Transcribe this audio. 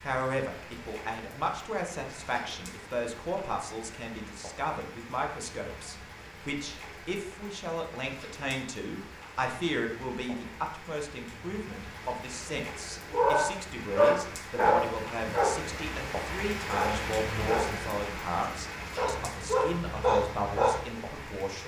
However, it will aid much to our satisfaction if those corpuscles can be discovered with microscopes, which, if we shall at length attain to, I fear it will be the utmost improvement of this sense. If 6 degrees, the body will have 60 and 3 times more pores and solid parts, plus of the skin of those bubbles in the proportion